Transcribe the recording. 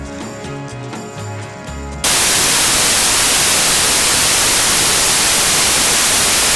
(no speech)